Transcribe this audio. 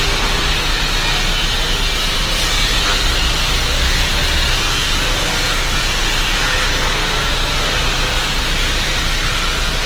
(no speech)